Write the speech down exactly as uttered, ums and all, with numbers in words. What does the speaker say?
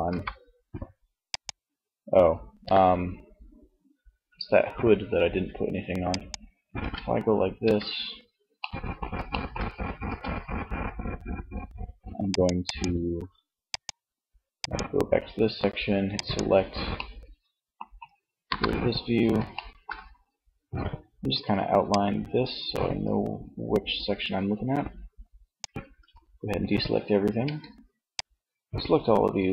on. Oh, um, it's that hood that I didn't put anything on. If I go like this, I'm going to go back to this section, hit select, go to this view, and just kind of outline this so I know which section I'm looking at. Go ahead and deselect everything. Select all of these.